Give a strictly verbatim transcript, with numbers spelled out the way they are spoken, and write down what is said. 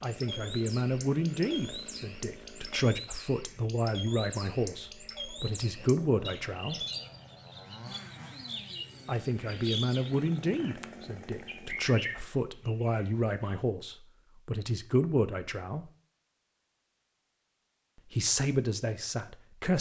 "I think I'd be a man of wood indeed," said Dick, "to trudge afoot the while you ride my horse. But it is good wood, I trow." "I think I'd be a man of wood indeed," said Dick, "to trudge afoot the while you ride my horse. But it is good wood, I trow." He sabred as they sat, cursed